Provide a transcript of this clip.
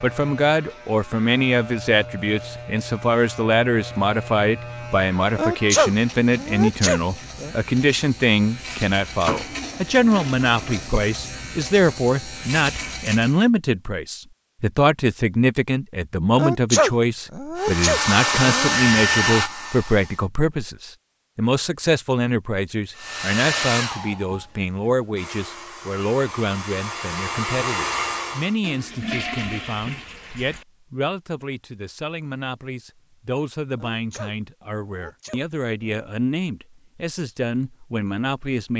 but from God or from any of his attributes, insofar as the latter is modified by a modification infinite and eternal, a conditioned thing cannot follow. A general monopoly price is therefore not an unlimited price. The thought is significant at the moment of a choice, but it is not constantly measurable for practical purposes. The most successful enterprisers are not found to be those paying lower wages or lower ground rent than their competitors. Many instances can be found, yet, relatively to the selling monopolies, those of the buying kind are rare. The other idea unnamed, as is done when monopoly is made